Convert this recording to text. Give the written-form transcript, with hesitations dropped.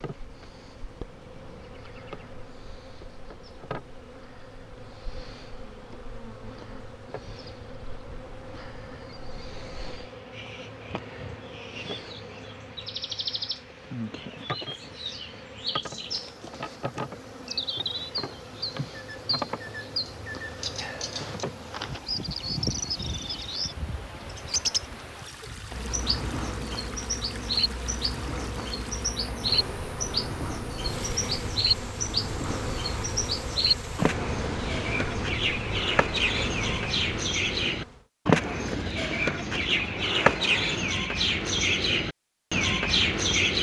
(no speech)